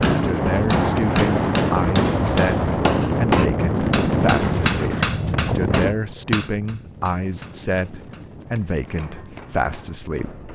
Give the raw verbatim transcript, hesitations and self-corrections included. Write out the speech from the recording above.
stood there stooping, eyes set and vacant, fast asleep. Stood there stooping, eyes set and vacant, fast asleep.